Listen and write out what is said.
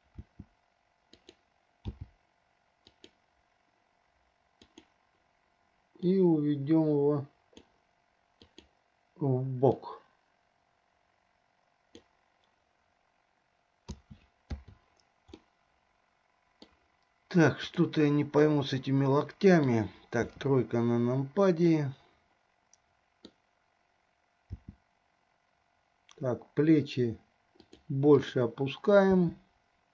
И уведем его в бок. Так, что-то я не пойму с этими локтями. Так, тройка на нампаде. Так, плечи больше опускаем.